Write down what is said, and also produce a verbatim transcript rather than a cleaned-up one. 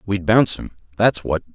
We'd bounce him, that's what.